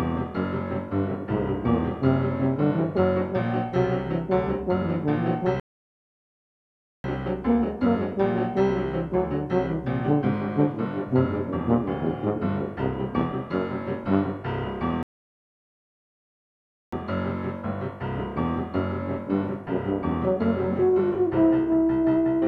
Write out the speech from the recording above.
(no speech)